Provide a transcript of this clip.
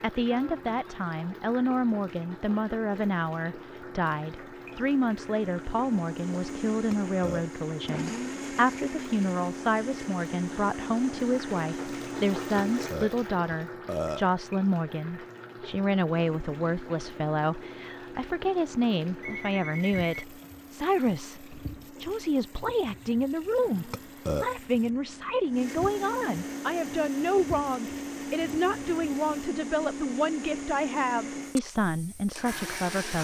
At the end of that time, Eleanor Morgan, the mother of an hour, died. 3 months later, Paul Morgan was killed in a railroad collision. After the funeral, Cyrus Morgan brought home to his wife their son's little daughter, Jocelyn Morgan. She ran away with a worthless fellow. I forget his name, if I ever knew it. Cyrus! Josie is play acting in the room, laughing and reciting and going on. I have done no wrong. It is not doing wrong to develop the one gift I have. His son, and such a clever fellow.